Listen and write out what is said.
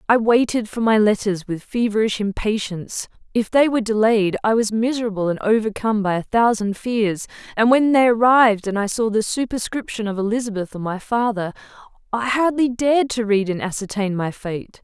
I waited for my letters with feverish impatience. If they were delayed, I was miserable and overcome by 1,000 fears, and when they arrived and I saw the superscription of Elizabeth or my father, I hardly dared to read and ascertain my fate.